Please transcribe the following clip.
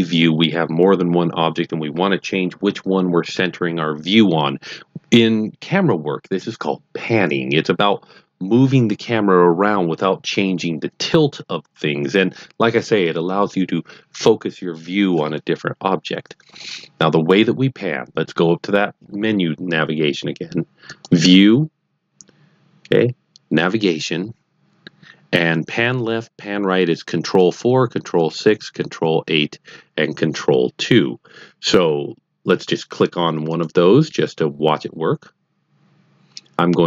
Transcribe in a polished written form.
view, we have more than one object and we want to change which one we're centering our view on. In camera work, this is called panning. It's about moving the camera around without changing the tilt of things. And like I say, it allows you to focus your view on a different object. Now, the way that we pan, let's go up to that menu navigation again. View, okay, navigation, and pan left, pan right is Control 4, Control 6, Control 8, and Control 2. So let's just click on one of those just to watch it work. I'm going